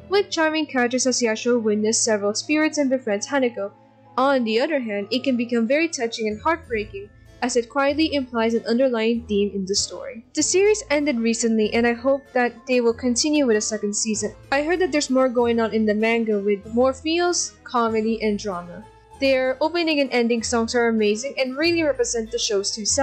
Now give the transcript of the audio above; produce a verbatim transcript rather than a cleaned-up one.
With charming characters as Yasuo witness several spirits and befriends Hanako. On the other hand, it can become very touching and heartbreaking, as it quietly implies an underlying theme in the story. The series ended recently, and I hope that they will continue with a second season. I heard that there's more going on in the manga with more feels, comedy, and drama. Their opening and ending songs are amazing and really represent the show's two sides.